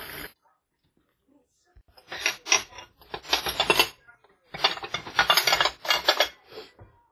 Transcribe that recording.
(no speech)